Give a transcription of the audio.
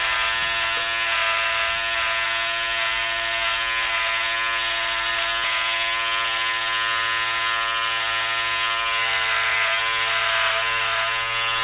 (no speech)